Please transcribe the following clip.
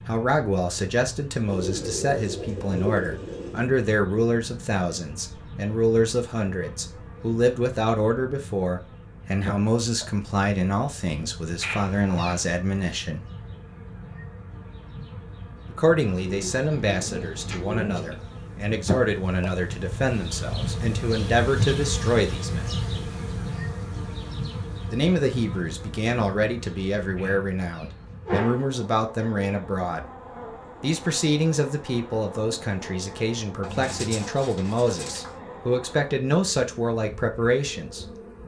how Raguel suggested to Moses to set his people in order, under their rulers of thousands and rulers of hundreds, who lived without order before, and how Moses complied in all things with his father-in-law's admonition. Accordingly, they sent ambassadors to one another, and exhorted one another to defend themselves, and to endeavor to destroy these men. The name of the Hebrews began already to be everywhere renowned, and rumors about them ran abroad. These proceedings of the people of those countries occasioned perplexity and trouble to Moses, who expected no such warlike preparations.